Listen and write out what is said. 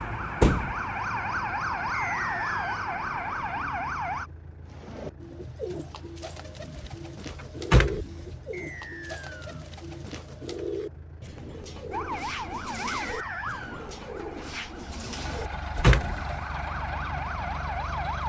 (no speech)